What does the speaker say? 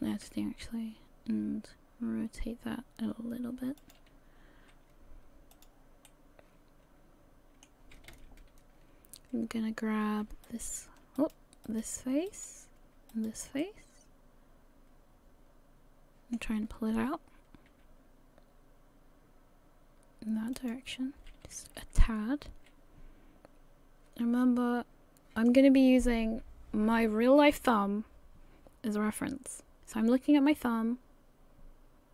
that there actually, and rotate that a little bit. I'm gonna grab this, this face, and this face, and try and pull it out in that direction, just a tad. Remember, I'm gonna be using my real life thumb as a reference. So I'm looking at my thumb,